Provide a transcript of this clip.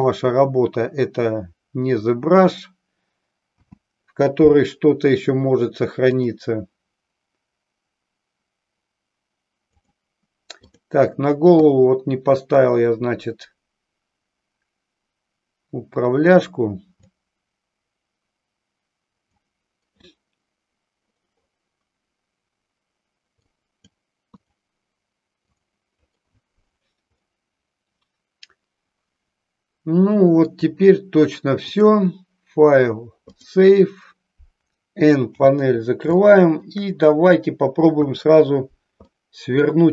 Ваша работа это не ZBrush, в которой что-то еще может сохраниться. Так, на голову вот не поставил я, значит, управляшку. Ну вот теперь точно все. Файл, Save, N панель закрываем и давайте попробуем сразу свернуть